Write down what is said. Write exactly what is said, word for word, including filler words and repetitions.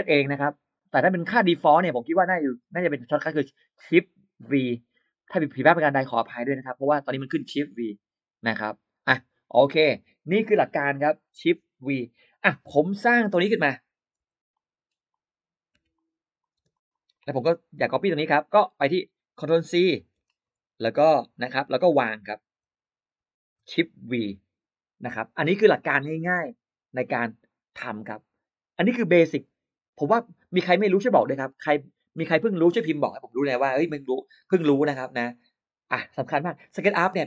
เองนะครับแต่ถ้าเป็นค่า default เนี่ยผมคิดว่าน่าจะน่าจะเป็นช็อตคัทคือ shift v ถ้าผิดพลาดประการใดขออภัยด้วยนะครับเพราะว่าตอนนี้มันขึ้น shift v นะครับอ่ะโอเคนี่คือหลักการครับ shift v อ่ะผมสร้างตัวนี้ขึ้นมาแล้วผมก็อยาก copy ตรงนี้ครับก็ไปที่ control c แล้วก็นะครับแล้วก็วางครับ shift v นะครับอันนี้คือหลักการง่ายๆในการทำครับอันนี้คือเบสิกผมว่ามีใครไม่รู้ช่วยบอกด้วยครับใครมีใครเพิ่งรู้ช่วยพิมพ์บอกให้ผมรู้เลยว่าเฮ้ยมึงรู้เพิ่งรู้นะครับนะอ่ะสำคัญมาก Sketchup เนี่ย